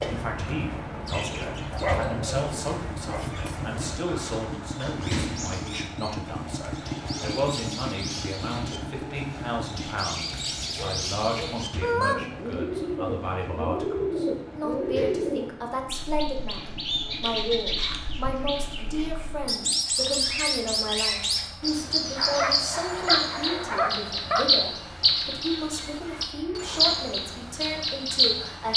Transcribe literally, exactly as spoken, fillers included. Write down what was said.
In fact, he, Oscar, had himself sold himself, and still sold no reason why he should not have done so. There was in money to the amount of fifteen thousand pounds, besides a large quantity of merchant goods and other valuable articles. Not bear to think of that splendid man, my ward, my most dear friend, the companion of my life, who stood before me so full of beauty and of vigour, but who must within a few short minutes be turned into a